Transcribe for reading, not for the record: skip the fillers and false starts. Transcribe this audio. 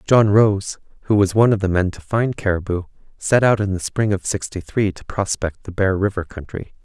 John Rose, who was one of the men to find Caribou, set out in the spring of '63 to prospect the Bear River country.